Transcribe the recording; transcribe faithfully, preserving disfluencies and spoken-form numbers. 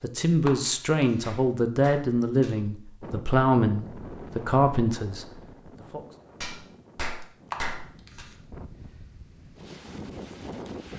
The timbers strain to hold the dead and the living, the ploughmen, the carpenters, the fox...